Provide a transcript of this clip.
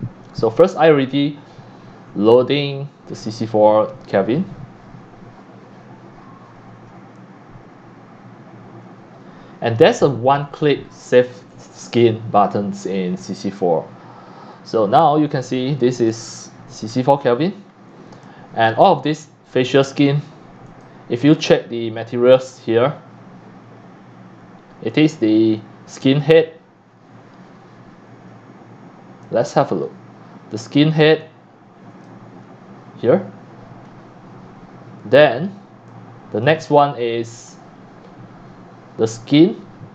So first I already loading the CC4 cabin. And there's a one-click save skin buttons in CC4. So now you can see this is CC4 cabin, and all of this facial skin, if you check the materials here, it is the skin head. Let's have a look. The skin head here. Then the next one is the skin